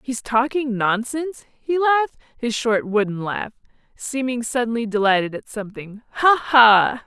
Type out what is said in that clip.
"He's talking nonsense?" he laughed, his short wooden laugh, seeming suddenly delighted at something. "Ha ha!"